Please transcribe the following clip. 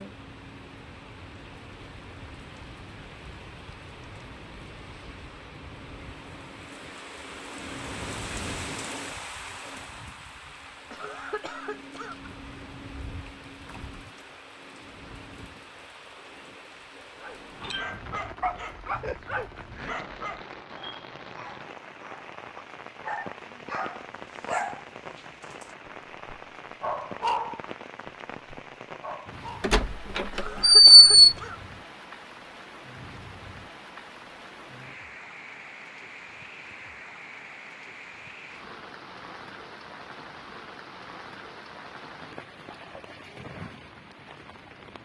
(no speech)